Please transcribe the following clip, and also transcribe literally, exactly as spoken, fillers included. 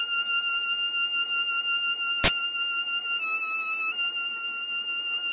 (no speech)